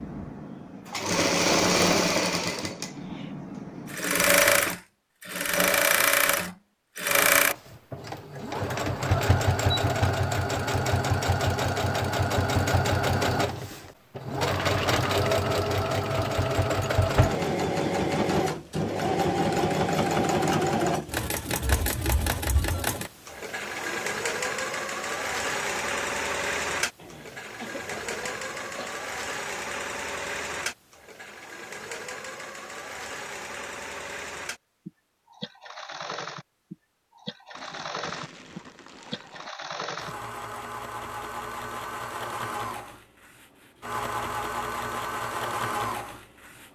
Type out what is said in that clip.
(no speech)